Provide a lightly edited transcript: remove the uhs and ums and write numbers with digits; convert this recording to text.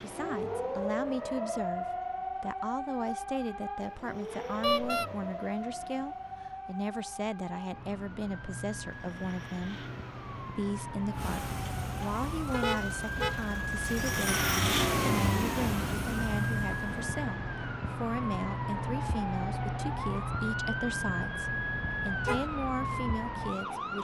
Besides, allow me to observe that although I stated that the apartments at Armwood were on a grander scale, I never said that I had ever been a possessor of one of them. Bees in the cart. While he went out a second time to see the gate, the man in the room was the man who had them for sale, 4 a male and 3 females with 2 kids each at their sides, and 10 more female kids with